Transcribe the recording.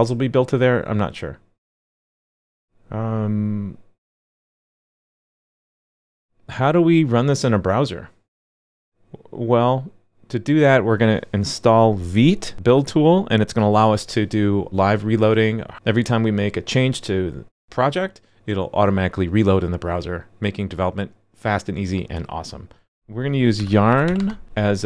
will be built to there. I'm not sure. How do we run this in a browser? Well, to do that, we're going to install Vite build tool, and it's going to allow us to do live reloading. Every time we make a change to the project, it'll automatically reload in the browser, making development fast and easy and awesome. We're going to use Yarn as